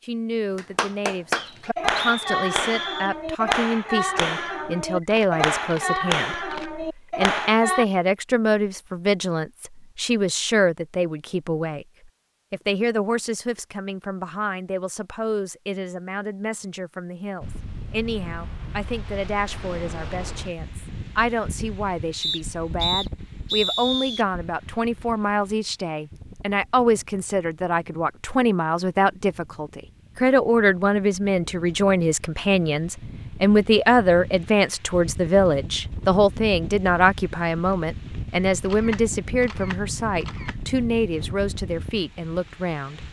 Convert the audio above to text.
She knew that the natives constantly sit up talking and feasting until daylight is close at hand. And as they had extra motives for vigilance, she was sure that they would keep awake. If they hear the horse's hoofs coming from behind, they will suppose it is a mounted messenger from the hills. Anyhow, I think that a dash for it is our best chance. I don't see why they should be so bad. We have only gone about 24 miles each day, and I always considered that I could walk 20 miles without difficulty. Kreta ordered one of his men to rejoin his companions, and with the other advanced towards the village. The whole thing did not occupy a moment, and as the women disappeared from her sight, 2 natives rose to their feet and looked round.